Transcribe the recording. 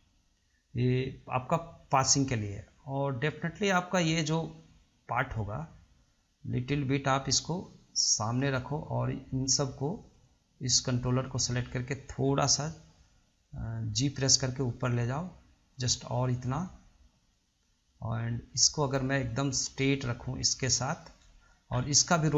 ये आपका पासिंग के लिए। और डेफिनेटली आपका ये जो पार्ट होगा लिटिल बिट आप इसको सामने रखो और इन सब को, इस कंट्रोलर को सेलेक्ट करके थोड़ा सा जी प्रेस करके ऊपर ले जाओ, जस्ट और इतना। एंड इसको अगर मैं एकदम स्ट्रेट रखूं इसके साथ, और इसका भी